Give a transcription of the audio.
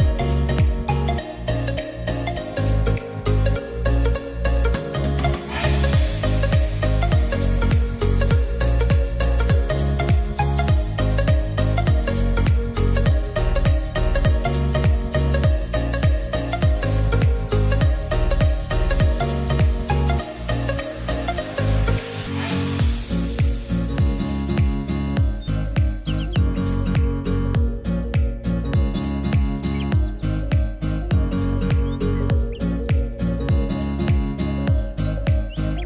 (no speech)